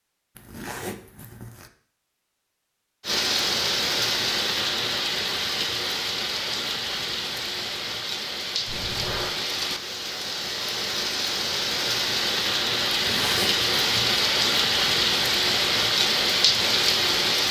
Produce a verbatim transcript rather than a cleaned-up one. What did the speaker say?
(no speech)